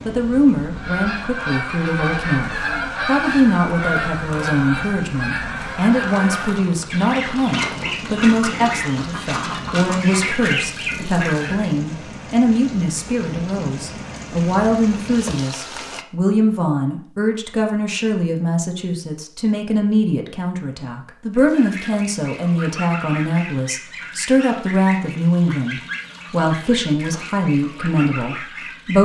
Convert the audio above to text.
But the rumor ran quickly through the whole camp, probably not without Pepperell's own encouragement, and at once produced not a panic, but the most excellent effect. Warren was cursed, Pepperell blamed, and a mutinous spirit arose. A wild enthusiast, William Vaughan, urged Governor Shirley of Massachusetts to make an immediate counterattack. The burning of Canso and the attack on Annapolis stirred up the wrath of New England, while fishing was highly commendable.